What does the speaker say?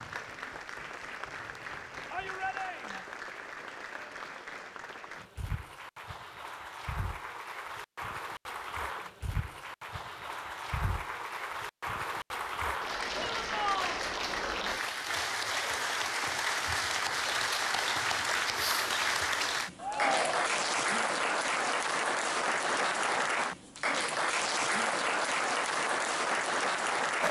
Are you ready?